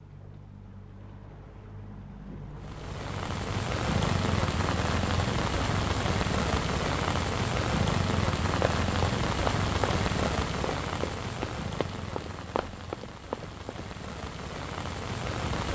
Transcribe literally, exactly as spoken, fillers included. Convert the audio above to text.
(no speech)